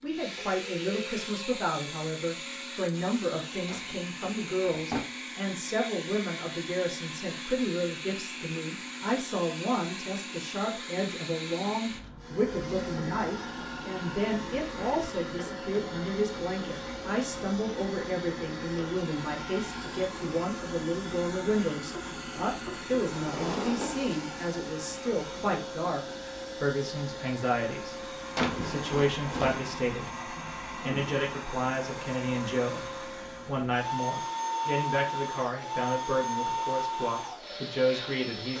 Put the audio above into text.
We had quite a little Christmas without it, however, for a number of things came from the girls, and several women of the garrison sent pretty little gifts to me. I saw one test the sharp edge of a long, wicked-looking knife, and then it also disappeared under his blanket. I stumbled over everything in the room in my haste to get to one of the little dormer windows, but there was nothing to be seen, as it was still quite dark. Ferguson's anxieties. Situation flatly stated. Energetic replies of Kennedy and Joe. One night more. Getting back to the car, he found it burdened with a coarse cloth. With Joe's greeted, he